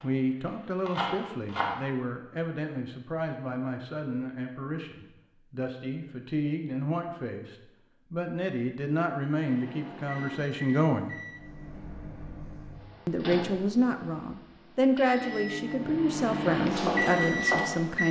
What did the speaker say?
We talked a little stiffly. They were evidently surprised by my sudden apparition, dusty, fatigued, and white-faced. But Nettie did not remain to keep the conversation going. That Rachel was not wrong. Then gradually she could bring herself round to the utterance of some kind